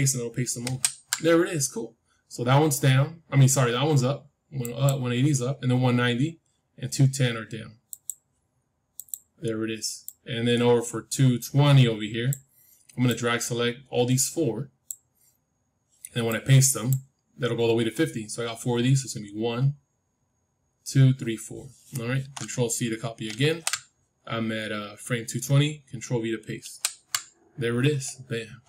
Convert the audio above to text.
it'll paste them on. There it is. Cool. So that one's down. I mean, sorry, that one's up. 180 is up, and then 190 and 210 are down. There it is. And then over for 220 over here, I'm going to drag select all these 4. And when I paste them, that'll go all the way to 50. So I got 4 of these. So it's going to be 1, 2, 3, 4. All right. Control C to copy again. I'm at frame 220. Control V to paste. There it is. Bam.